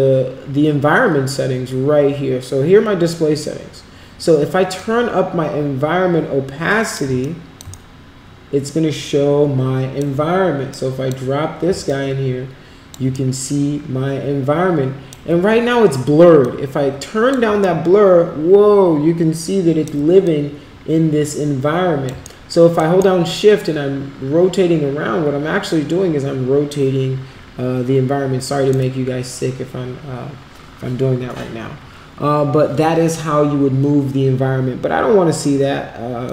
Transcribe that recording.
the environment settings right here. So here are my display settings. So if I turn up my environment opacity, it's going to show my environment. So if I drop this guy in here, you can see my environment. And right now it's blurred. If I turn down that blur, whoa, you can see that it's living in this environment. So if I hold down shift and I'm rotating around, what I'm actually doing is I'm rotating the environment. Sorry to make you guys sick if I'm doing that right now. But that is how you would move the environment. But I don't want to see that.